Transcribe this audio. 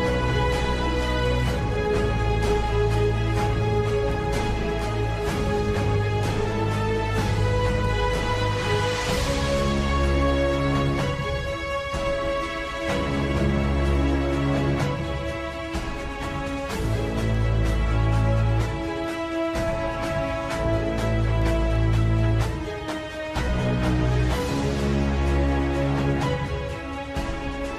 (no speech)